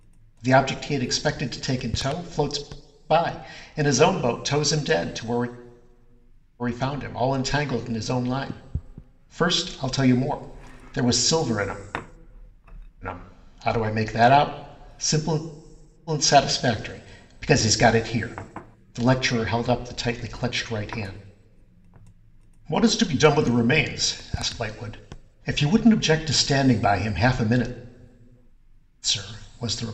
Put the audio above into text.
The object he had expected to take in tow floats by, and his own boat tows him dead to where he found him, all entangled in his own line. First, I'll tell you more. There was silver in him. How do I make that out? Simple and satisfactory, because he's got it here. The lecturer held up the tightly clenched right hand. What is to be done with the remains? Asked Lightwood. If you wouldn't object to standing by him half a minute, sir, was the